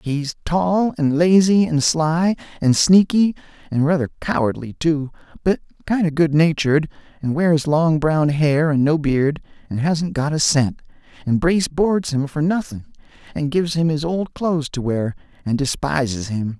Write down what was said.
He's tall and lazy and sly and sneaky and rather cowardly, too, but kind of good-natured, and wears long brown hair and no beard, and hasn't got a cent, and Brace boards him for nothing, and gives him his old clothes to wear, and despises him.